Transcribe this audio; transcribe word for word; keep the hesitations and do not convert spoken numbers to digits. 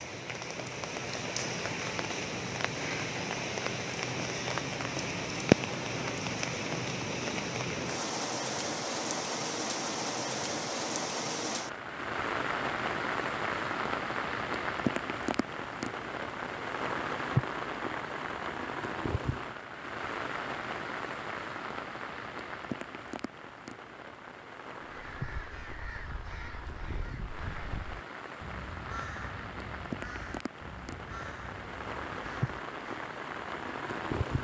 (no speech)